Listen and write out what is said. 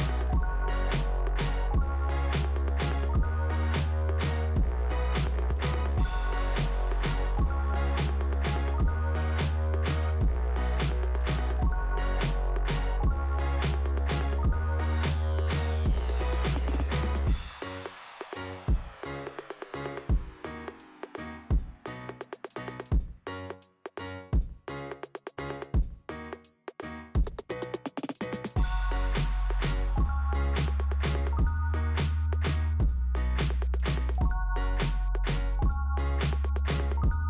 (no speech)